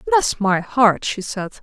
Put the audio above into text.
"Bless my heart," she said.